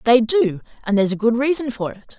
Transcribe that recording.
They do, and there's a good reason for it.